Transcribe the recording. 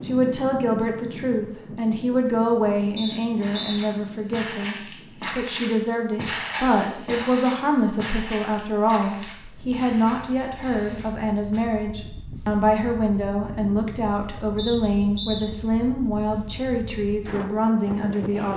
She would tell Gilbert the truth, and he would go away in anger and never forgive her. But she deserved it. But it was a harmless epistle after all. He had not yet heard of Anna's marriage. Down by her window and looked out over the lane where the slim wild cherry trees were bronzing under the autumn sun.